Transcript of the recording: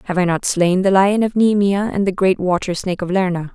Have I not slain the lion of Nemea and the great water snake of Lerna?